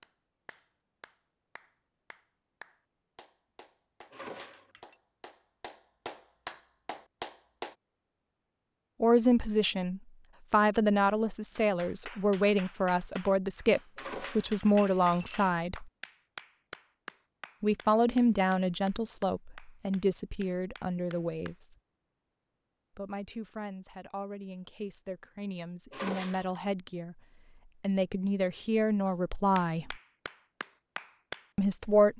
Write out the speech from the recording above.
Oars in position, 5 of the Nautilus's sailors were waiting for us aboard the skiff, which was moored alongside. We followed him down a gentle slope and disappeared under the waves. But my 2 friends had already encased their craniums in their metal headgear, and they could neither hear nor reply. From his thwart,